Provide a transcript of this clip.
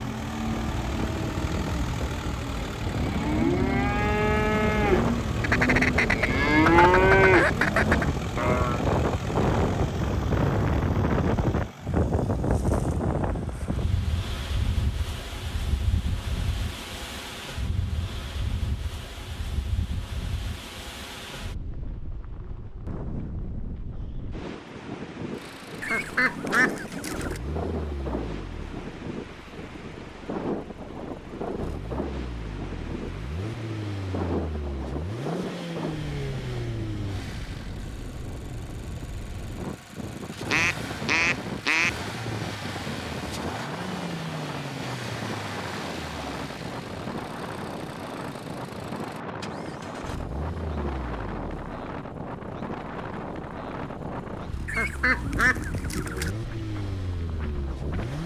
(no speech)